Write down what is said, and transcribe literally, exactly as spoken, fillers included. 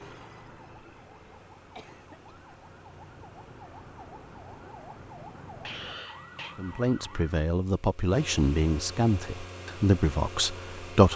Complaints prevail of the population being scanty. LibriVox dot